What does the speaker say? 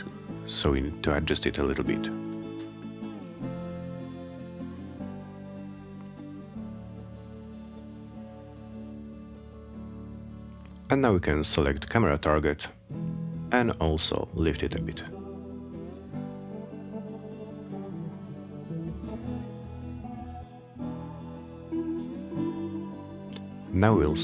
so we need to adjust it a little bit. And now we can select camera target and also lift it a bit. Now we'll